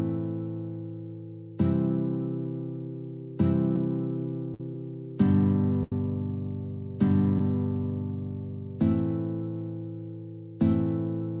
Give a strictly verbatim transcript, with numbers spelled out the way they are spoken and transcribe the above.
(no speech)